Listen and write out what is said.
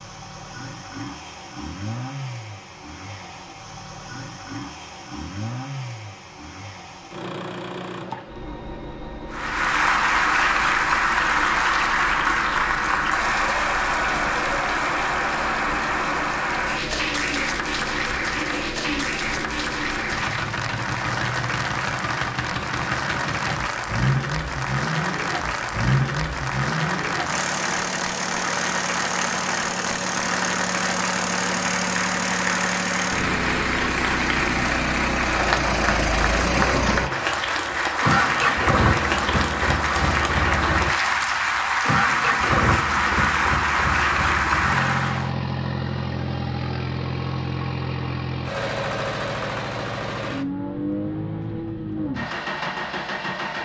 (no speech)